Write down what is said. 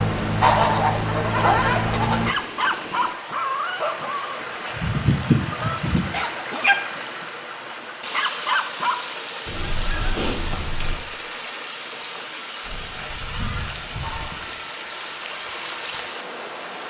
(no speech)